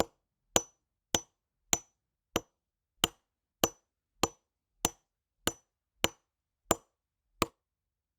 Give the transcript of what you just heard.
(no speech)